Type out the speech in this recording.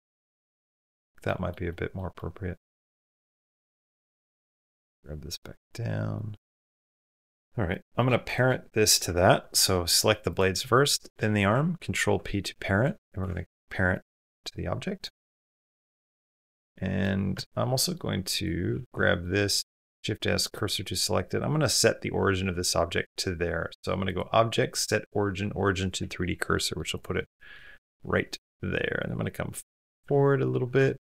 That might be a bit more appropriate. Grab this back down. All right, I'm going to parent this to that. So select the blades first, then the arm, Control P to parent, and we're going to parent to the object. And I'm also going to grab this, Shift S, cursor to selected. I'm going to set the origin of this object to there. So I'm going to go Object, Set Origin, Origin to 3D Cursor, which will put it right there. And I'm going to come forward a little bit.